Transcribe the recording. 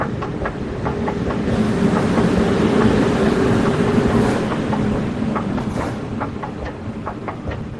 (no speech)